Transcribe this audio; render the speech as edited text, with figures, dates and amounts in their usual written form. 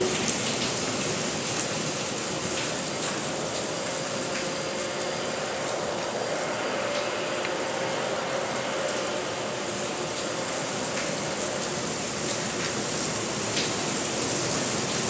(no speech)